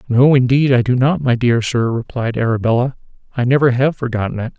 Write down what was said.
"No, indeed I do not, my dear sir," replied Arabella. "I never have forgotten it.